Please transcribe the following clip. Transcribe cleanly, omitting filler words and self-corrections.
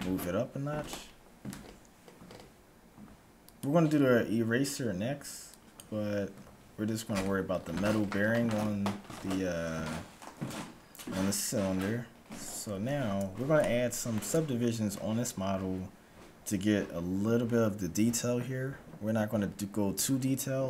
move it up a notch. We're going to do the eraser next, but we're just going to worry about the metal bearing on the cylinder. So now we're going to add some subdivisions on this model to get a little bit of the detail here. We're not going to go too detailed.